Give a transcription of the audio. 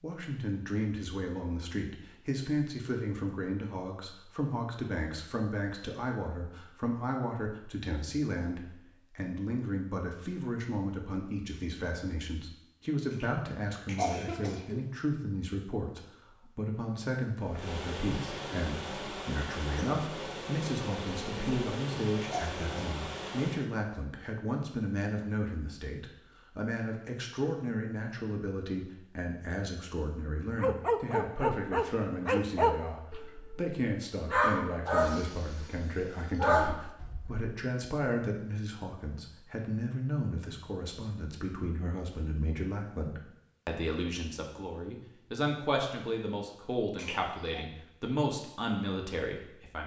Washington dreamed his way along the street, his fancy flitting from grain to hogs, from hogs to banks, from banks to Iwater, from Iwater to Tennessee Land, and lingering but a feverish moment upon each of these fascinations. He was about to ask her mother if there was any truth in these reports, but upon second thought held her peace, and, naturally enough, Mrs. Hawkins appeared on the stage at that moment. Major Lackland had once been a man of note in the state, a man of extraordinary natural ability and as extraordinary learning. See how perfectly firm and juicy they are. They can't stop any like them in this part of the country, I can tell you. But it transpired that Mrs. Hawkins had never known of this correspondence between her husband and Major Lackland. The illusions of glory is unquestionably the most cold and calculating, the most unmilitary, if I